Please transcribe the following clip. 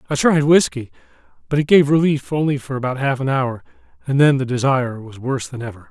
I tried whiskey, but it gave relief only for about half an hour, and then the desire was worse than ever.